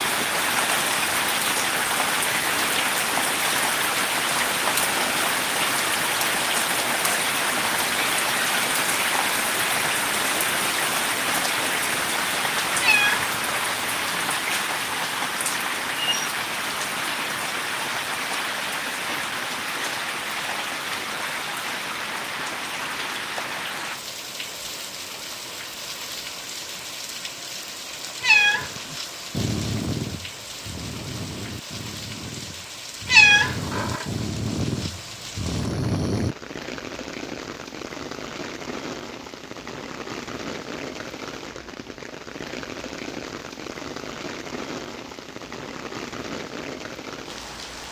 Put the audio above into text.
(no speech)